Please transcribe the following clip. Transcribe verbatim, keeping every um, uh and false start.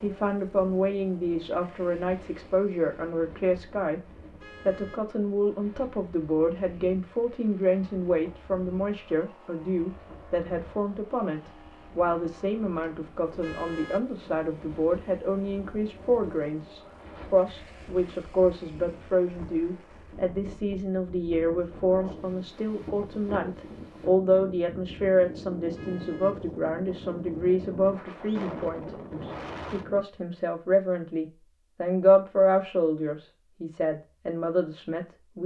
He found upon weighing these after a night's exposure under a clear sky that the cotton wool on top of the board had gained fourteen grains in weight from the moisture or dew that had formed upon it, while the same amount of cotton on the underside of the board had only increased four grains. Frost, which of course is but frozen dew, at this season of the year will form on a still autumn night, although the atmosphere at some distance above the ground is some degrees above the freezing point. He crossed himself reverently. "Thank God for our soldiers," he said, and Mother De Smet